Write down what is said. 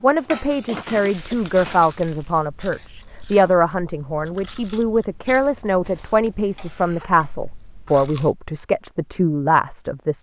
One of the pages carried 2 gerfalcons upon a perch, the other a hunting horn, which he blew with a careless note at 20 paces from the castle, for we hope to sketch the 2 last of this